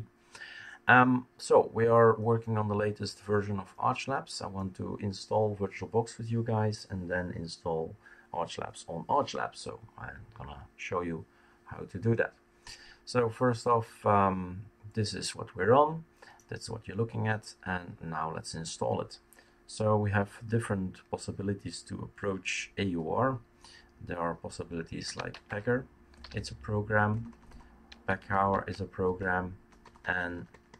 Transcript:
So we are working on the latest version of ArchLabs. I want to install VirtualBox with you guys and then install ArchLabs on ArchLabs. So I'm gonna show you how to do that. So first off, this is what we're on. That's what you're looking at, and now let's install it. So we have different possibilities to approach AUR. There are possibilities like Packer, it's a program, Packour is a program, and